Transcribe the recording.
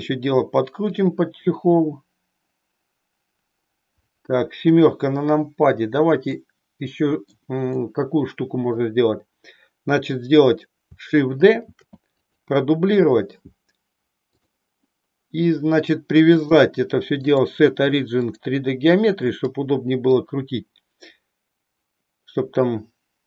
Еще дело подкрутим под чехол. Так, семерка на нампаде. Давайте еще какую штуку можно сделать. Значит, сделать Shift-D, продублировать. И, значит, привязать это все дело Set Origin к 3D геометрии, чтобы удобнее было крутить. Чтобы там